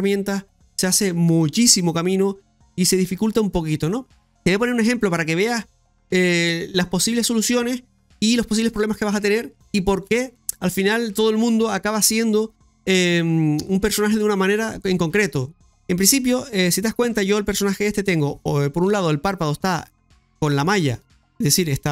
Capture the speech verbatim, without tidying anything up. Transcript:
herramientas se hace muchísimo camino y se dificulta un poquito, ¿no? Te voy a poner un ejemplo para que veas eh, las posibles soluciones y los posibles problemas que vas a tener y por qué al final todo el mundo acaba siendo eh, un personaje de una manera en concreto. En principio, eh, si te das cuenta, yo el personaje este tengo, o, por un lado el párpado está con la malla, es decir, está